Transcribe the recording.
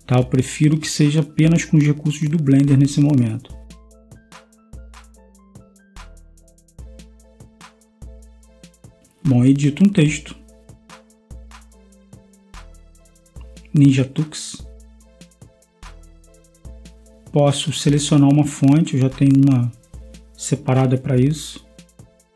tá? Eu prefiro que seja apenas com os recursos do Blender nesse momento. Bom, edito um texto. NinjaTux. Posso selecionar uma fonte, eu já tenho uma separada para isso.